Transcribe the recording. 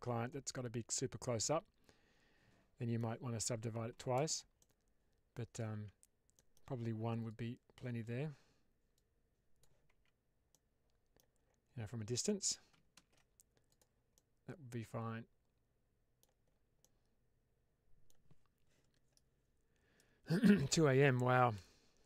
client that's got a big super close up, then you might want to subdivide it twice, but probably one would be plenty there, from a distance. That would be fine. $2 AM, wow.